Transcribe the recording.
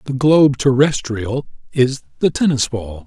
The globe terrestrial is the tennis ball.